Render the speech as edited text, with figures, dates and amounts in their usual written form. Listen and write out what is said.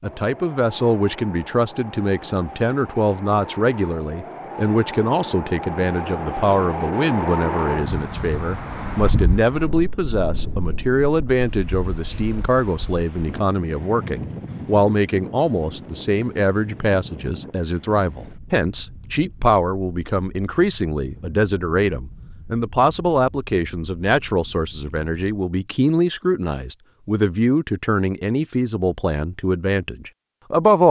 a type of vessel which can be trusted to make some 10 or 12 knots regularly, and which can also take advantage of the power of the wind whenever it is in its favor, must inevitably possess a material advantage over the steam cargo slave in economy of working, while making almost the same average passages as its rival. Hence, cheap power will become increasingly a desideratum, and the possible applications of natural sources of energy will be keenly scrutinized with a view to turning any feasible plan to advantage. Above all,